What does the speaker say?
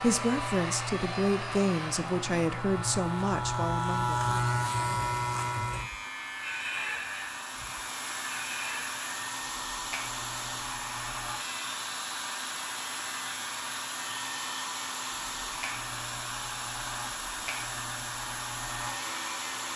His reference to the great games of which I had heard so much while among them.